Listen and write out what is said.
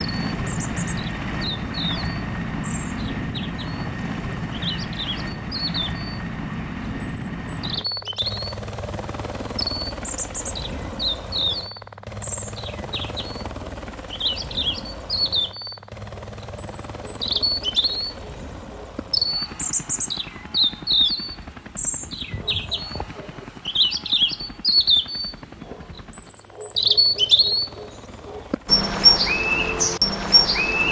(no speech)